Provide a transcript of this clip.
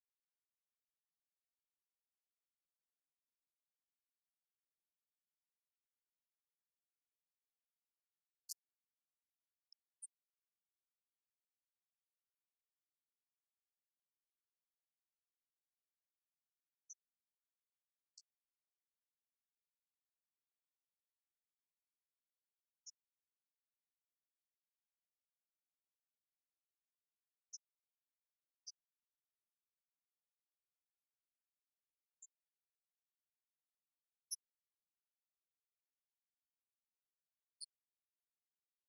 (no speech)